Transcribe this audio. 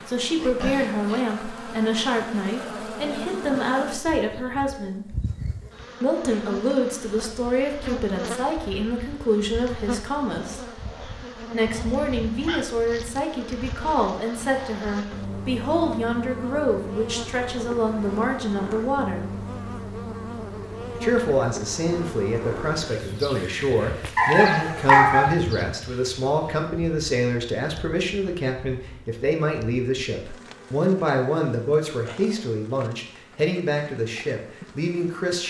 So she prepared her lamp and a sharp knife and hid them out of sight of her husband. Milton alludes to the story of Cupid and Psyche in the conclusion of his Comus. Next morning Venus ordered Psyche to be called and said to her, "Behold yonder grove which stretches along the margin of the water." Cheerful as a sand flea at the prospect of going ashore, Ned had come from his rest with a small company of the sailors to ask permission of the captain if they might leave the ship. One by one the boats were hastily launched, heading back to the ship, leaving Chris